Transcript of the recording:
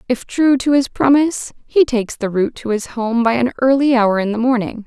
If true to his promise, he takes the route to his home by an early hour in the morning.